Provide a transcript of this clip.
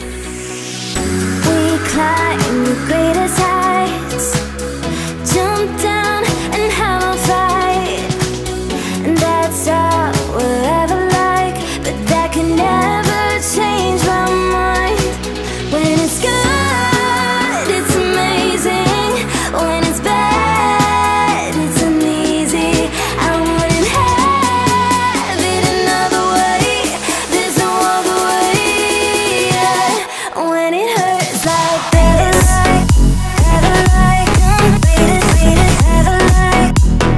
We climb the greatest heights, jump down and have a fight, and that's all we'll ever like. But that can never change my mind. When it's good, it's amazing. When it's bad, it's uneasy. I wouldn't have it another way. There's no other way. When it hurts like this, have a like, have a like,